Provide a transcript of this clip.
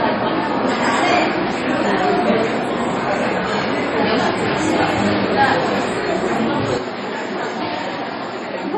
(no speech)